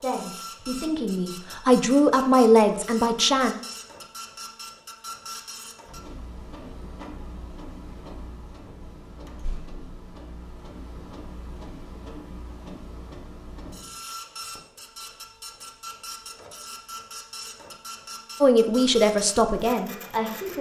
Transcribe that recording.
Then, bethinking me, I drew up my legs, and by chance knowing if we should ever stop again,